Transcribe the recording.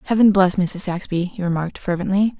"Heaven bless Mrs. Saxby," he remarked fervently.